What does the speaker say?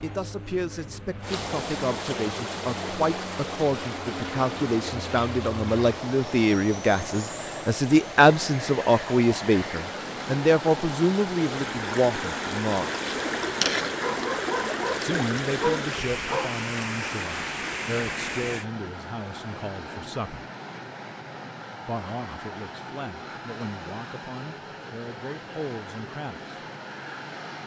It thus appears that spectroscopic observations are quite accordant with the calculations founded on the molecular theory of gases as to the absence of aqueous vapor, and therefore presumably of liquid water, on Mars. Soon they pulled the ship up on their own shore. Eric strolled into his house and called for supper. Far off it looks flat, but when you walk upon it, there are great holes and cracks.